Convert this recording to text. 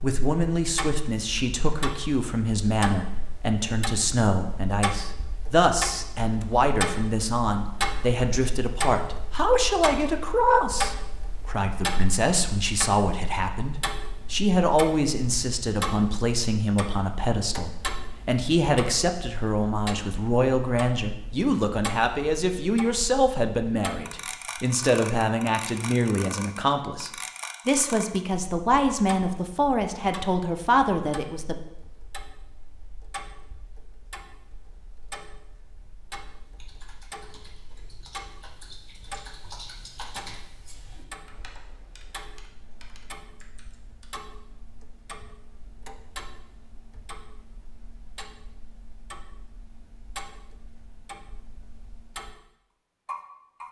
With womanly swiftness she took her cue from his manner, and turned to snow and ice. Thus, and wider from this on, they had drifted apart. "How shall I get across?" cried the princess when she saw what had happened. She had always insisted upon placing him upon a pedestal, and he had accepted her homage with royal grandeur. "You look unhappy as if you yourself had been married, instead of having acted merely as an accomplice." This was because the wise man of the forest had told her father that it was the